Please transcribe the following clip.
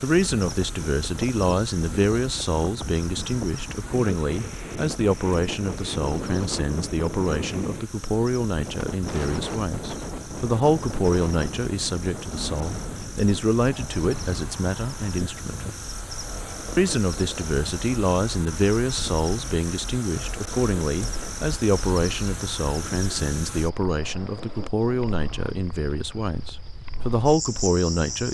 The reason of this diversity lies in the various souls being distinguished accordingly as the operation of the soul transcends the operation of the corporeal nature in various ways. For the whole corporeal nature is subject to the soul, and is related to it as its matter and instrument. The reason of this diversity lies in the various souls being distinguished accordingly as the operation of the soul transcends the operation of the corporeal nature in various ways. For the whole corporeal nature